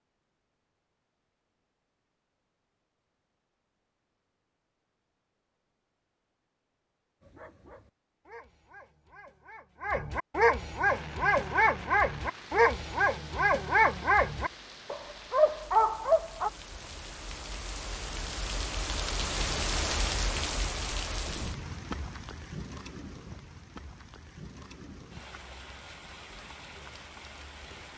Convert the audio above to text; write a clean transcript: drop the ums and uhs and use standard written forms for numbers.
(no speech)